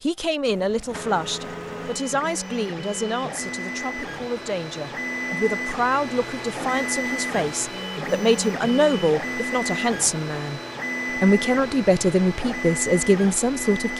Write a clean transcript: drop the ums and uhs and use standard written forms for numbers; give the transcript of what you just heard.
He came in a little flushed, but his eyes gleamed as in answer to the trumpet call of danger, and with a proud look of defiance on his face that made him a noble, if not a handsome man. And we cannot do better than repeat this as giving some sort of